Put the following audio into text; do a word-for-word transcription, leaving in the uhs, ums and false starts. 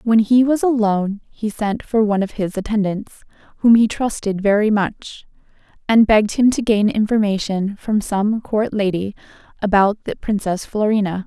When he was alone, he sent for one of his attendants, whom he trusted very much, and begged him to gain information from some court lady about the Princess Florina.